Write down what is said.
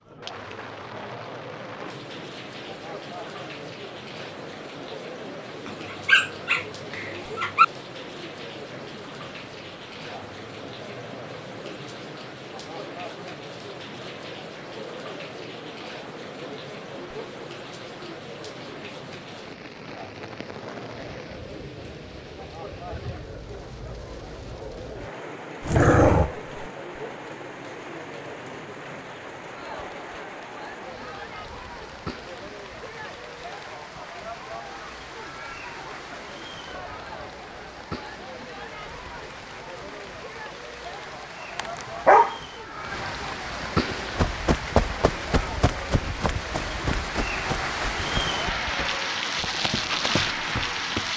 (no speech)